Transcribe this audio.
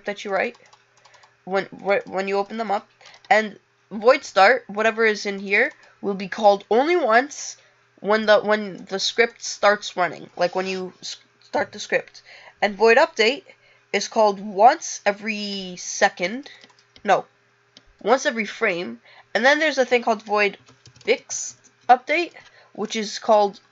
that you write when you open them up, and void start, whatever is in here, will be called only once when the script starts running, like when you start the script. And void update is called once every frame. And then there's a thing called void fixed update, which is called